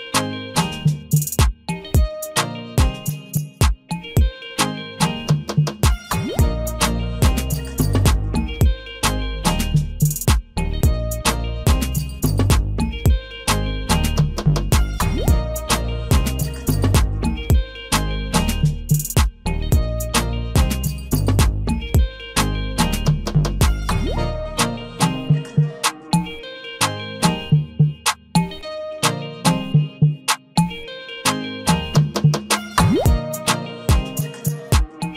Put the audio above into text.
(no speech)